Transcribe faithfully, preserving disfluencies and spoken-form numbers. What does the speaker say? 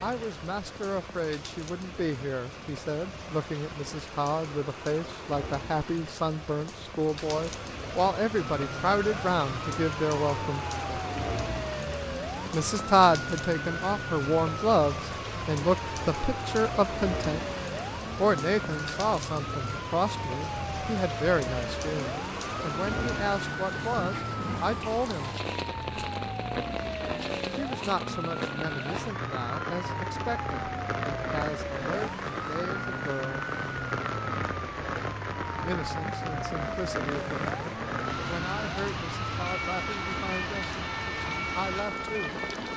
"I was master afraid she wouldn't be here," he said, looking at Missus Todd with a face like a happy sunburnt schoolboy, while everybody crowded round to give their welcome. Missus Todd had taken off her warm gloves and looked the picture of content. Poor Nathan saw something crossed me. He had very nice feelings, and when he asked what it was, I told him. He was not so much reminiscent now as expectant, and as alert and gay as a girl. Innocence and simplicity for him. When I heard Missus Todd laughing behind us in the kitchen, I laughed too.